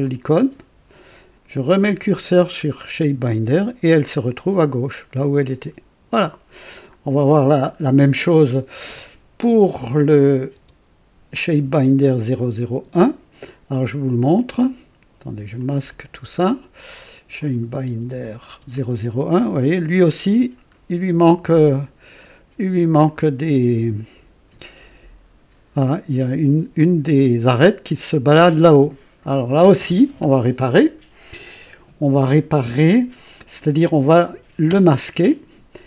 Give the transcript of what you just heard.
l'icône, je remets le curseur sur Shapebinder et elle se retrouve à gauche, là où elle était. Voilà. On va voir la même chose pour le Shapebinder 001. Alors je vous le montre. Attendez, je masque tout ça. Shapebinder 001, vous voyez, lui aussi, il lui manque des... Voilà, il y a une des arêtes qui se balade là-haut. Alors là aussi, on va réparer. On va réparer, c'est-à-dire on va le masquer.